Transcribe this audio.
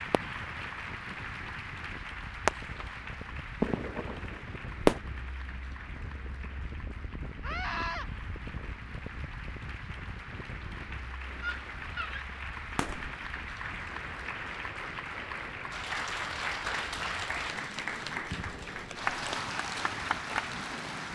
(no speech)